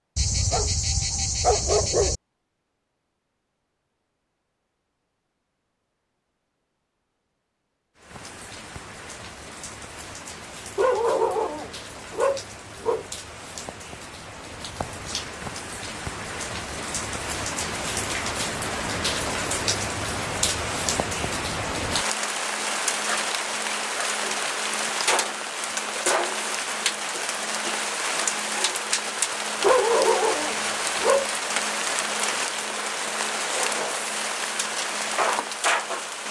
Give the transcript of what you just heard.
(no speech)